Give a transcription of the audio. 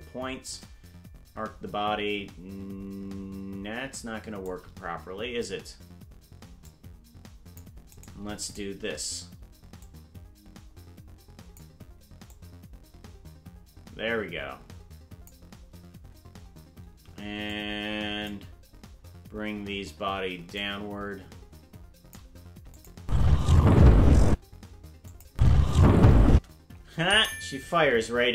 points. Arc the body. That's not going to work properly, is it? Let's do this. There we go. And bring these body downward. Ha! She fires right